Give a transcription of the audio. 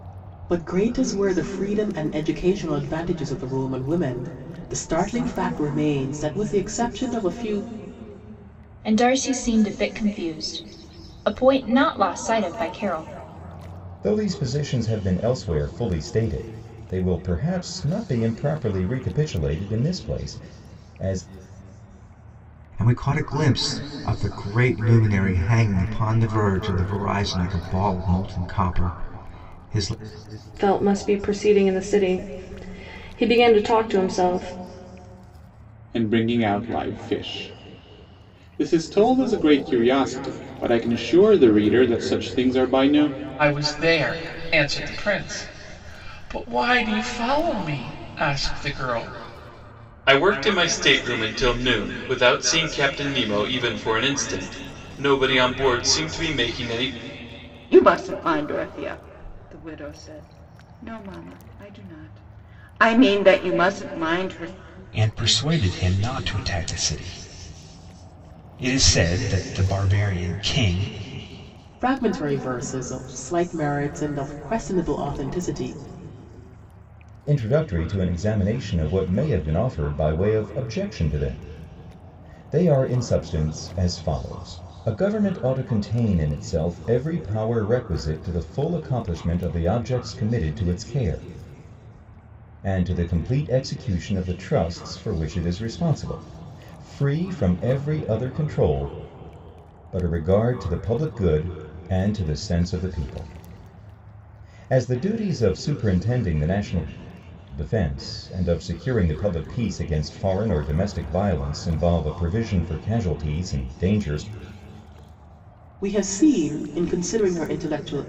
But great as were the freedom and educational advantages of the Roman women, the startling fact remains that with the exception of a few... And Darcy seemed a bit confused, a point not lost sight of by Carol. Though these positions have been elsewhere fully stated, they will perhaps not be improperly recapitulated in this place, as... And we caught a glimpse of the great luminary hanging upon the verge of the horizon like a ball of molten copper. His felt must be proceeding in the city. He began to talk to himself. And bringing out live fish. This is told as a great curiosity, but I can assure the reader that such things are by no... I was there, answered the prince. But why do you follow me? Asked the girl. I worked in my stateroom until noon, without seeing Captain Nemo even for an instant. Nobody on board seemed to be making any... You mustn't mind Dorothea, the widow said. No, Mama, I do not. I mean that you mustn't mind her. And persuaded him not to attack the city. It is said that the barbarian king... Fragmentary verses of slight merits and of questionable authenticity. Introductory to an examination of what may have been offered by way of objection to them. They are in substance as follows. A government ought to contain in itself every power requisite to the full accomplishment of the objects committed to its care, and to the complete execution of the trusts for which it is responsible, free from every other control, but a regard to the public good and to the sense of the people. As the duties of superintending the national defense and of securing the public peace against foreign or domestic violence involve a provision for casualties and dangers, we have seen, in considering her intellectual